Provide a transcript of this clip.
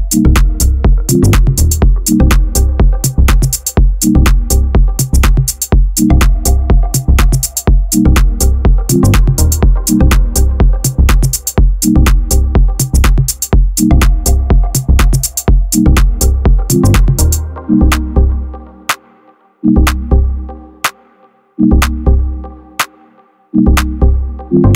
(no speech)